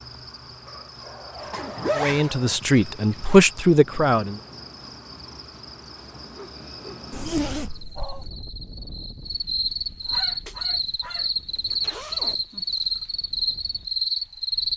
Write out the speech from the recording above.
way into the street and pushed through the crowd.